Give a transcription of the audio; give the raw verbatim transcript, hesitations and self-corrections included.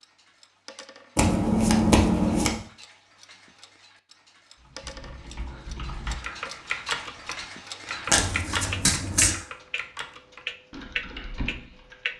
(no speech)